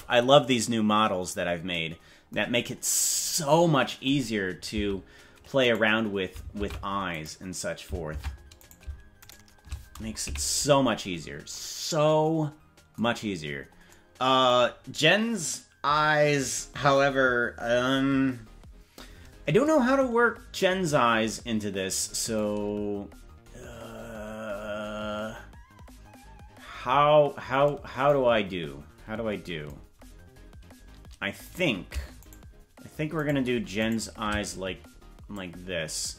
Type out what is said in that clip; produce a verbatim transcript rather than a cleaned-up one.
I love these new models that I've made that make it so much easier to play around with with eyes and such forth. Makes it so much easier. So much easier. Uh, Jen's eyes, however, um... I don't know how to work Jen's eyes into this, so... Uh, how, how, how do I do? How do I do? I think... I think we're gonna do Jen's eyes like, like this.